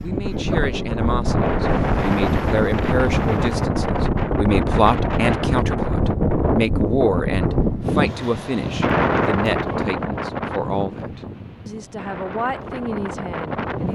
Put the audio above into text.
We may cherish animosities, we may declare imperishable distances, we may plot and counterplot, make war and fight to a finish. The net tightens for all that. Is to have a white thing in his hand, and